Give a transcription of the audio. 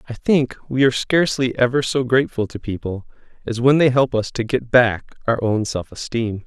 I think we are scarcely ever so grateful to people as when they help us to get back our own self-esteem.